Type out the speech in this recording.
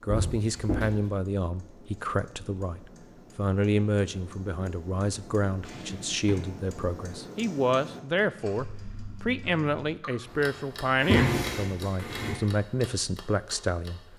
Grasping his companion by the arm, he crept to the right, finally emerging from behind a rise of ground which had shielded their progress. He was, therefore, preeminently a spiritual pioneer. On the right was a magnificent black stallion,